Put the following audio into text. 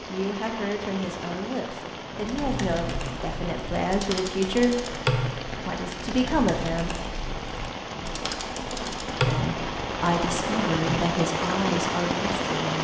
You have heard from his own lips that he has no definite plans for the future. What is to become of him? And I discovered that his eyes are glistening.